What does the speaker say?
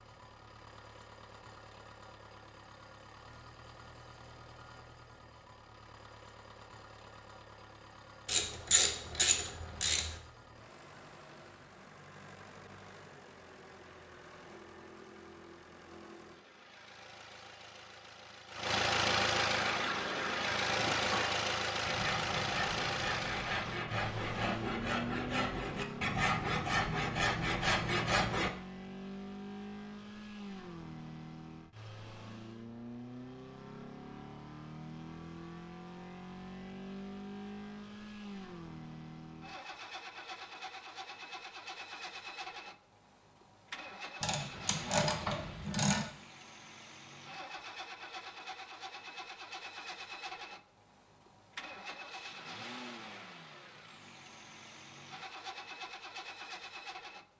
(no speech)